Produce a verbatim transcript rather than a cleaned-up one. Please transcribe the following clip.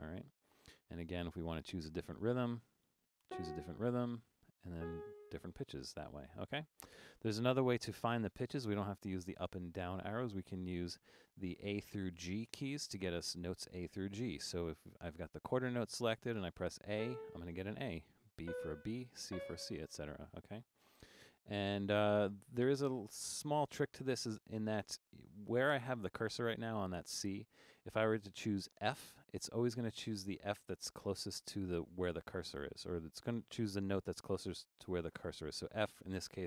all right? And again, if we want to choose a different rhythm, choose a different rhythm, and then different pitches that way, okay? There's another way to find the pitches. We don't have to use the up and down arrows. We can use the A through G keys to get us notes A through G. So if I've got the quarter note selected and I press A, I'm going to get an A. B for a B, C for a C, et cetera, okay? And uh, there is a small trick to this is in that where I have the cursor right now on that C, if I were to choose F, it's always going to choose the F that's closest to the where the cursor is, or it's going to choose the note that's closest to where the cursor is. So F, in this case,